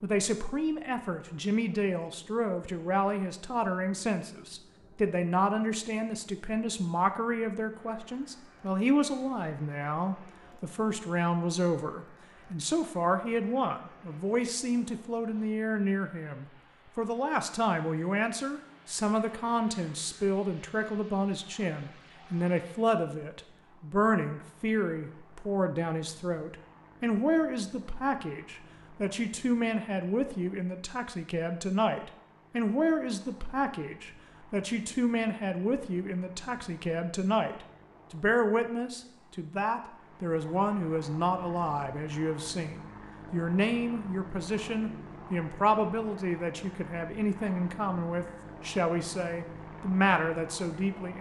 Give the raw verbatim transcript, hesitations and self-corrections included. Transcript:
With a supreme effort, Jimmie Dale strove to rally his tottering senses. Did they not understand the stupendous mockery of their questions? Well, he was alive now. The first round was over, and so far he had won. A voice seemed to float in the air near him. For the last time, will you answer? Some of the contents spilled and trickled upon his chin, and then a flood of it, burning fury, poured down his throat. And where is the package that you two men had with you in the taxicab tonight? And where is the package that you two men had with you in the taxicab tonight? To bear witness to that, there is one who is not alive, as you have seen. Your name, your position, the improbability that you could have anything in common with, shall we say, the matter that so deeply